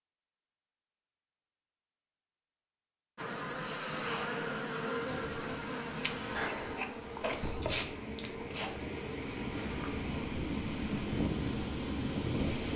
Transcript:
(no speech)